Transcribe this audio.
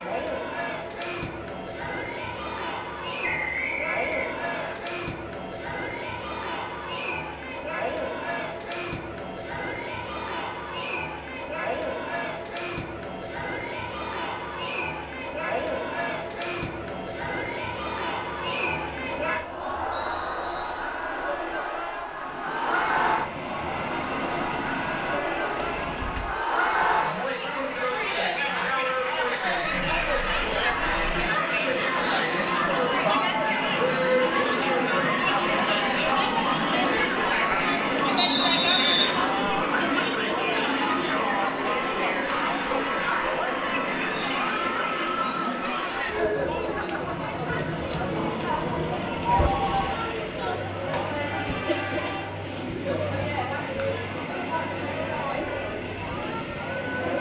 (no speech)